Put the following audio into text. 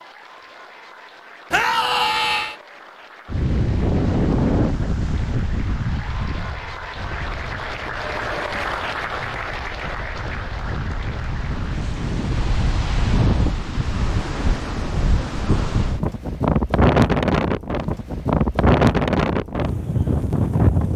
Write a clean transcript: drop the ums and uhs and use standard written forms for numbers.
(no speech)